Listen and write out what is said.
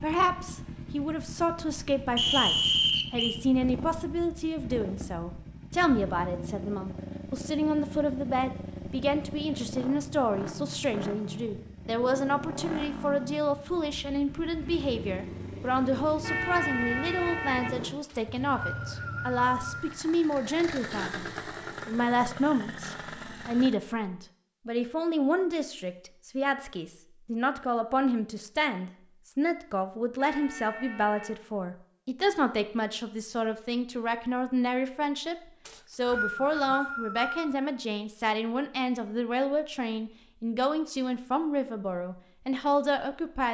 Perhaps he would have sought to escape by flight, had he seen any possibility of doing so. "Tell me about it," said the monk, who, sitting on the foot of the bed, began to be interested in a story so strangely introduced. There was an opportunity for a deal of foolish and imprudent behavior, but on the whole surprisingly little advantage was taken of it. "Alas, speak to me more gently, father. In my last moments I need a friend." But if only one district, Sviazhsky's, did not call upon him to stand, Snetkov would let himself be balloted for. It does not take much of this sort of thing to wreck an ordinary friendship, so before long Rebecca and Emma Jane sat in one end of the railway train in going to and from Riverboro, and Huldah occupied